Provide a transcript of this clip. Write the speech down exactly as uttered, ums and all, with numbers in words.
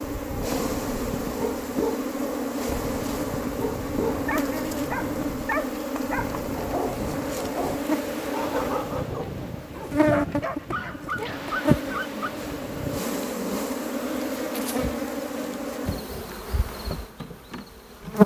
(no speech)